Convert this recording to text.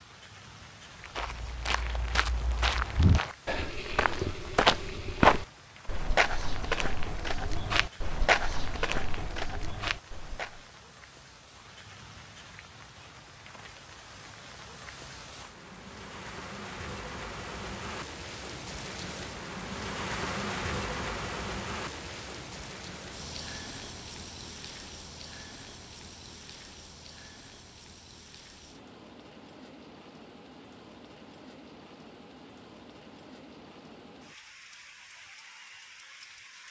(no speech)